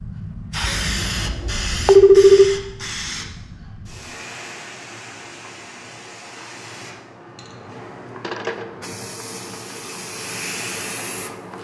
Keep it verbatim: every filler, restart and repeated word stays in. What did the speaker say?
(no speech)